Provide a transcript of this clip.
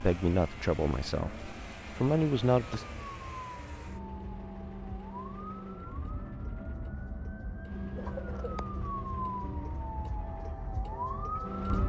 begged me not to trouble myself, for money was not of the...